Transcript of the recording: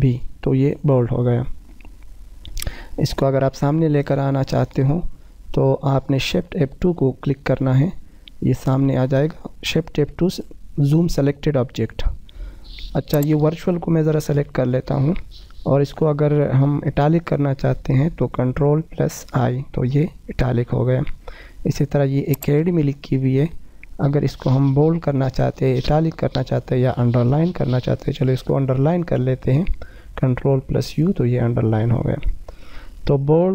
भी, तो ये बोल्ड हो गया। इसको अगर आप सामने लेकर आना चाहते हो तो आपने शिफ्ट F2 को क्लिक करना है, ये सामने आ जाएगा। शिफ्ट F2 से जूम सेलेक्टेड ऑब्जेक्ट। अच्छा, ये वर्चुअल को मैं ज़रा सेलेक्ट कर लेता हूँ और इसको अगर हम इटालिक करना चाहते हैं तो Ctrl+I, तो ये इटालिक हो गया। इसी तरह ये एकेडमी लिखी हुई है, अगर इसको हम बोल्ड करना चाहते हैं, इटालिक करना चाहते हैं या अंडरलाइन करना चाहते हैं, चलो इसको अंडरलाइन कर लेते हैं, Ctrl+U, तो ये अंडरलाइन हो गया। तो बोल्ड